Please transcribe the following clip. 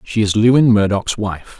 She is Lewin Murdoch's wife.